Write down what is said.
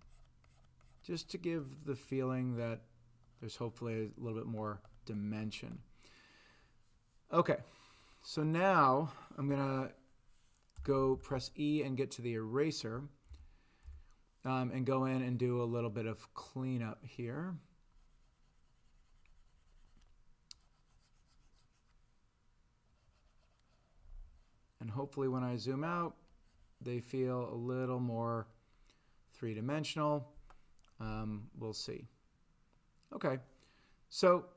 just to give the feeling that there's hopefully a little bit more dimension. Okay, so now I'm going to go press E and get to the eraser and go in and do a little bit of cleanup here. And hopefully when I zoom out, they feel a little more three-dimensional. We'll see. Okay, so